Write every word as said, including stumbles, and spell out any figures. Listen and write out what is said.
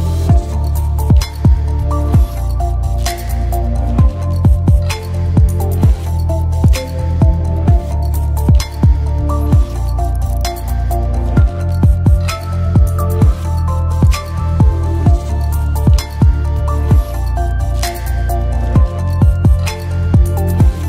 (no speech)